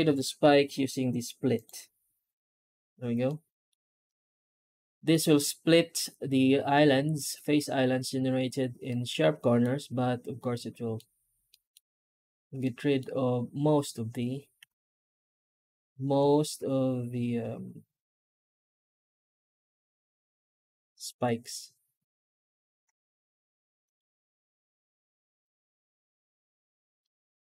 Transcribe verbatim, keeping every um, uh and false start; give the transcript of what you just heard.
of the spikes using the split. There we go. This will split the islands, face islands generated in sharp corners, but of course it will get rid of most of the most of the um, spikes.